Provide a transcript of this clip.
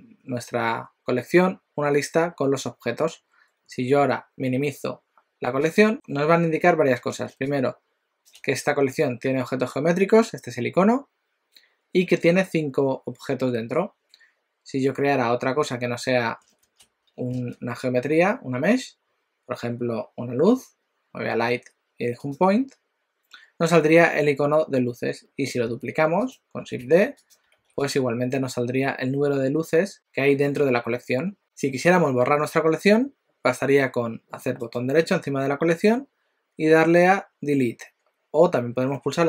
nuestra colección una lista con los objetos. Si yo ahora minimizo la colección, nos van a indicar varias cosas. Primero, que esta colección tiene objetos geométricos, este es el icono, y que tiene 5 objetos dentro. Si yo creara otra cosa que no sea una geometría, una mesh, por ejemplo una luz, me voy a light y dejo un point, nos saldría el icono de luces, y si lo duplicamos con Shift D, pues igualmente nos saldría el número de luces que hay dentro de la colección. Si quisiéramos borrar nuestra colección, bastaría con hacer botón derecho encima de la colección y darle a Delete, o también podemos pulsar